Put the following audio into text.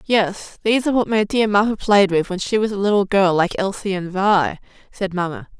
"Yes, these are what my dear mother played with when she was a little girl like Elsie and Vi," said Mamma.